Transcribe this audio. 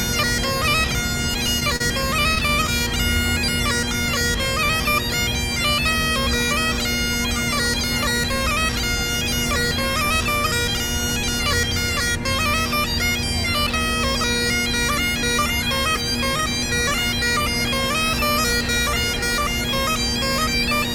(no speech)